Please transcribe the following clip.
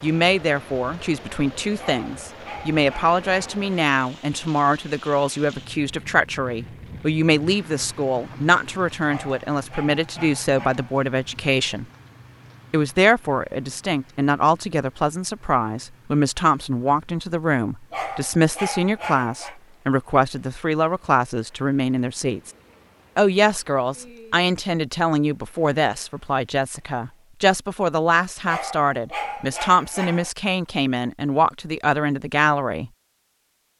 You may, therefore, choose between two things. You may apologize to me now and tomorrow to the girls you have accused of treachery, or you may leave this school, not to return to it unless permitted to do so by the Board of Education." It was therefore a distinct and not altogether pleasant surprise when Miss Thompson walked into the room, dismissed the senior class, and requested the 3 lower classes to remain in their seats. "Oh, yes, girls, I intended telling you before this," replied Jessica. "Just before the last half started, Miss Thompson and Miss Kane came in and walked to the other end of the gallery.